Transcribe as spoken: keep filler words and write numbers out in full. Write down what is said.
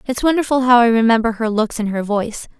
It's wonderful how I remember her looks and her voice.